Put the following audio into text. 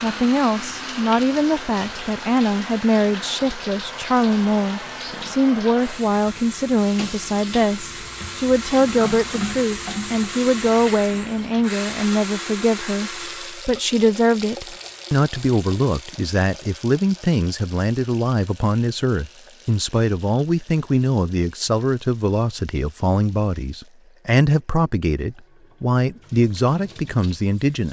Nothing else, not even the fact that Anna had married shiftless Charlie Moore, seemed worth while considering beside this. She would tell Gilbert the truth, and he would go away in anger and never forgive her. But she deserved it. Not to be overlooked is that if living things have landed alive upon this earth, in spite of all we think we know of the accelerative velocity of falling bodies, and have propagated, why, the exotic becomes the indigenous.